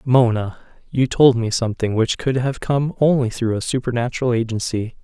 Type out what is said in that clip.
Mona, you told me something which could have come only through a supernatural agency.